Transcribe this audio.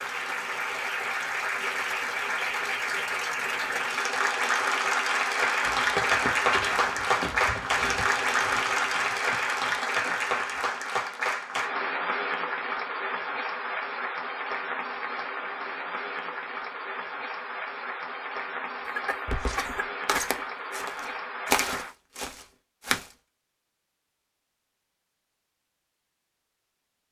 (no speech)